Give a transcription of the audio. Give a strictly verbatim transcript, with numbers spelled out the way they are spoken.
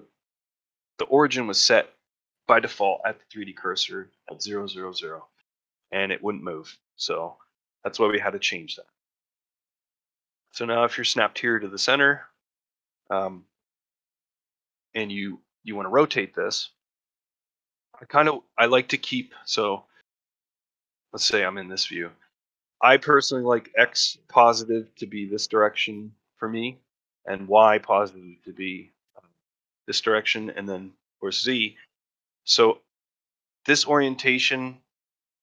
the origin was set by default at the three D cursor at zero zero zero, and it wouldn't move. So that's why we had to change that. So now if you're snapped here to the center, um, and you you want to rotate this, I kind of I like to keep, so let's say I'm in this view. I personally like X positive to be this direction for me, and Y positive to be uh, this direction, and then of course Z. So this orientation